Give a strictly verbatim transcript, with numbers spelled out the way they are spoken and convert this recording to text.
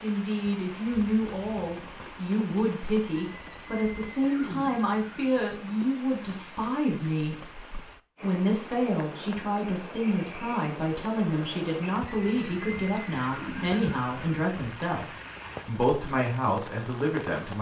Indeed, if you knew all, you would pity, but at the same time I fear you would despise me." When this failed, she tried to sting his pride by telling him she did not believe he could get up now, anyhow, and dress himself. "Both to my house and deliver them to